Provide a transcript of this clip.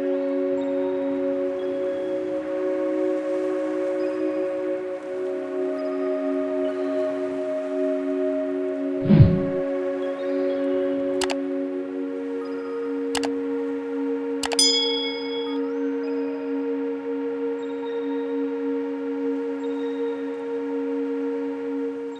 (no speech)